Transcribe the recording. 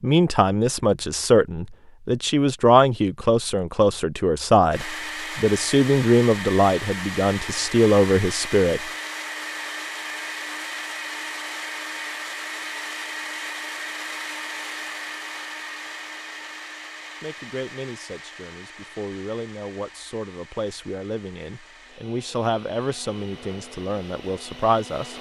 Meantime, this much is certain, that she was drawing Hugh closer and closer to her side, that a soothing dream of delight had begun to steal over his spirit. Make a great many such journeys before we really know what sort of a place we are living in, and we shall have ever so many things to learn that will surprise us.